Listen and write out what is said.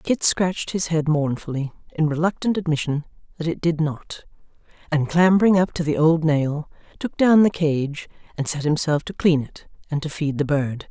Kit scratched his head mournfully, in reluctant admission that it did not, and clambering up to the old nail, took down the cage and set himself to clean it and to feed the bird.